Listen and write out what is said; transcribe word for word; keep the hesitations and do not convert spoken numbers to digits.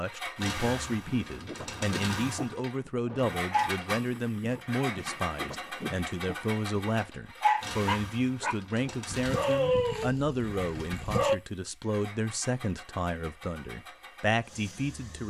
repulse repeated, and indecent overthrow doubled would render them yet more despised, and to their foes a laughter. For in view stood rank of seraphim, another row in posture to explode their second tire of thunder. Back defeated to